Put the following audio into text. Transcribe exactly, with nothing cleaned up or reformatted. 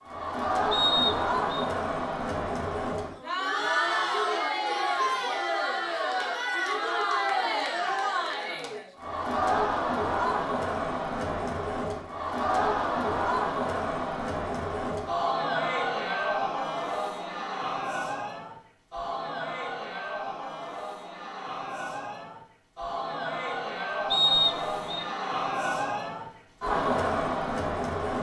(no speech)